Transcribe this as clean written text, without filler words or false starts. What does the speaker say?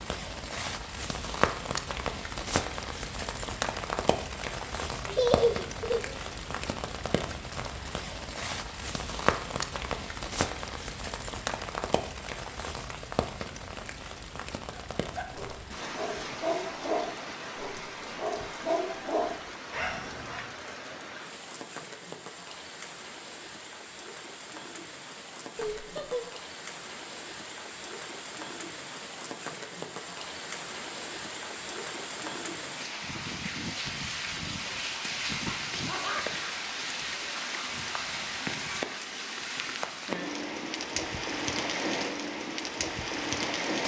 (no speech)